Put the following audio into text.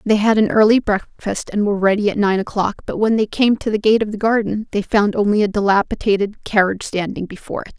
They had an early breakfast and were ready at 9 o'clock, but when they came to the gate of the garden, they found only a dilapidated carriage standing before it.